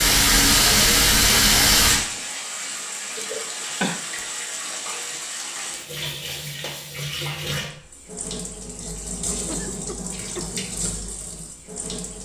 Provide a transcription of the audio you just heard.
(no speech)